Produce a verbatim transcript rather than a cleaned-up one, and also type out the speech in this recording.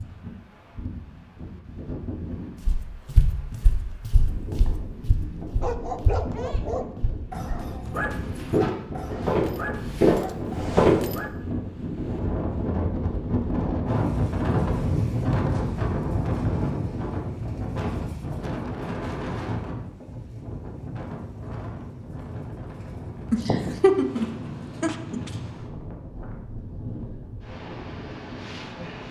(no speech)